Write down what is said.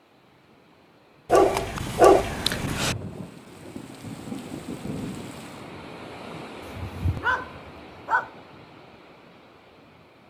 (no speech)